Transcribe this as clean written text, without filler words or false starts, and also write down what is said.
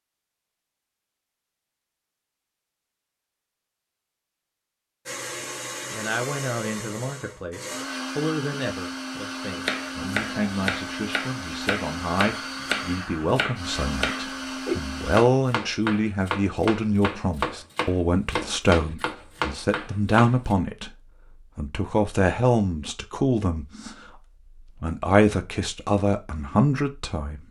And I went out into the marketplace, fuller than ever of Spain. When you came nigh to Tristram, he said on high, "Ye be welcome, Sir Knight. Well and truly have ye holden your promise." All went to the stone, and set them down upon it, and took off their helms to cool them, and either kissed other 100 times.